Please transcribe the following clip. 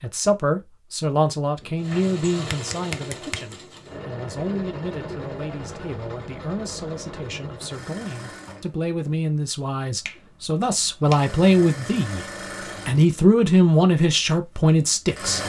At supper, Sir Launcelot came near being consigned to the kitchen, and was only admitted to the ladies' table at the earnest solicitation of Sir Gawain to play with me in this wise. So thus will I play with thee. And he threw at him one of his sharp-pointed sticks,